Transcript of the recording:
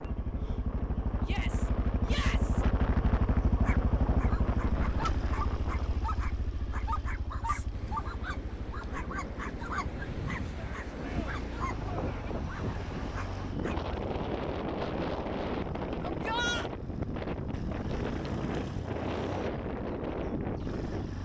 Yes! Yes! Stand still! Oh God!